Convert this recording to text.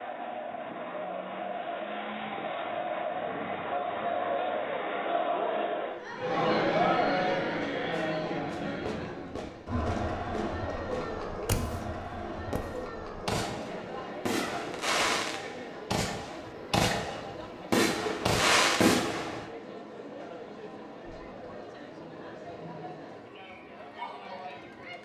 (no speech)